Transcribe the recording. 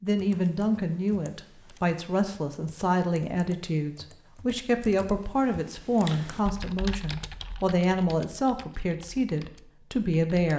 Then even Duncan knew it, by its restless and sidling attitudes, which kept the upper part of its form in constant motion, while the animal itself appeared seated, to be a bear.